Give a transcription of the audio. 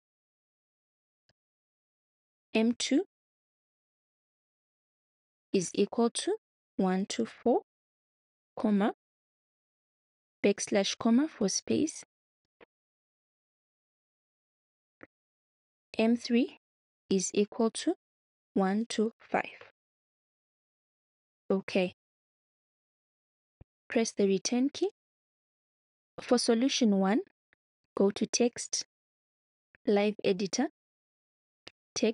M2 is equal to 124, comma, backslash comma for space. M3 is equal to 125. Okay. Press the return key. For solution 1, go to text, live editor, text.